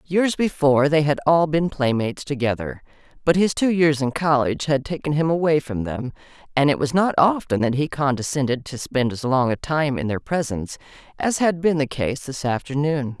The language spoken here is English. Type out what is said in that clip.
Years before, they had all been playmates together, but his 2 years in college had taken him away from them, and it was not often that he condescended to spend as long a time in their presence as had been the case this afternoon.